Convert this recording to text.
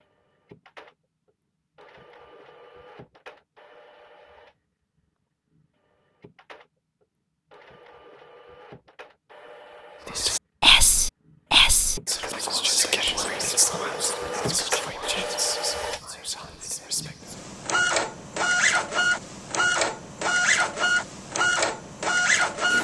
(no speech)